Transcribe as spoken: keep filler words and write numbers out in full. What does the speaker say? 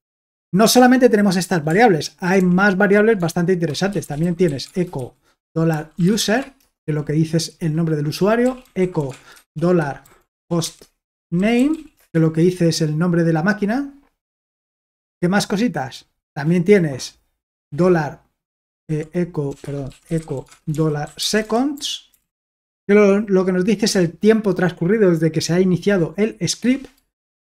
No solamente tenemos estas variables, hay más variables bastante interesantes. También tienes echo dólar user, que lo que dice es el nombre del usuario, echo dólar host name, que lo que dice es el nombre de la máquina. ¿Qué más cositas? También tienes dólar eh, echo, perdón, echo dólar seconds, que lo, lo que nos dice es el tiempo transcurrido desde que se ha iniciado el script.